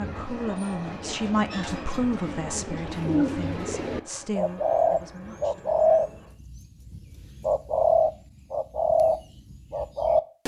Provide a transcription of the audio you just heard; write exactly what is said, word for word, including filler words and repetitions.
A cooler moment, she might not approve of their spirit in all things. Still, there was much